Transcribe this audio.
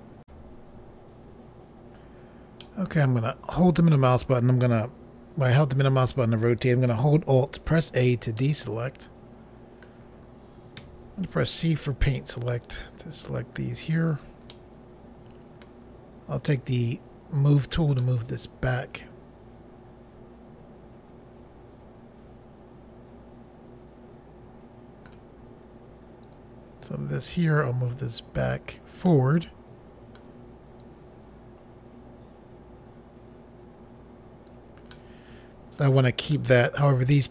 Okay, I'm going to hold them in the mouse button. When I held them in the mouse button to rotate, I'm going to hold Alt, press A to deselect. I'm going to press C for paint select to select these here. I'll take the move tool to move this back. So this here, I'll move this back forward. I want to keep that. However, these